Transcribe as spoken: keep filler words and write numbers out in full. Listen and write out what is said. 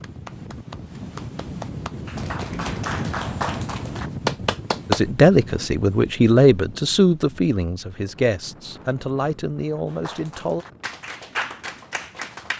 Was it delicacy with which he laboured to soothe the feelings of his guests and to lighten the almost intolerable